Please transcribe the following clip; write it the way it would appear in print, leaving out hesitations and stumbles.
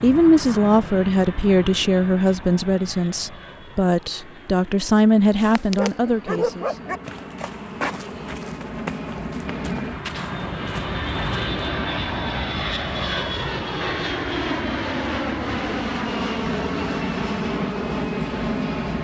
Even Mrs. Lawford had appeared to share her husband's reticence, but Dr. Simon had happened on other cases.